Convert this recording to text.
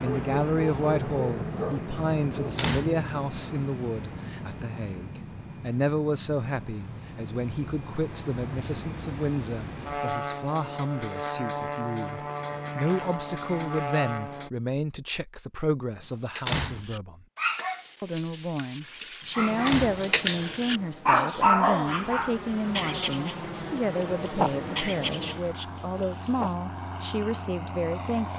In the gallery of Whitehall he pined for the familiar house in the wood at the Hague, and never was so happy as when he could quit the magnificence of Windsor for his far humbler seat at Loo. No obstacle would then remain to check the progress of the House of Bourbon. Children were born. She now endeavoured to maintain herself, and then, by taking in washing, together with the pay of the parish, which, although small, she received very thankfully,